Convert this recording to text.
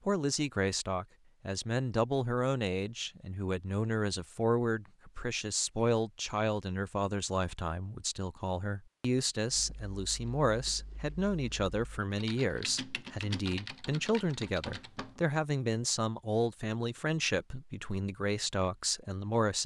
Poor Lizzie Greystock, as men double her own age, and who had known her as a forward, capricious, spoiled child in her father's lifetime, would still call her. Eustace and Lucy Morris had known each other for many years, had indeed been children together, there having been some old family friendship between the Greystocks and the Morrises.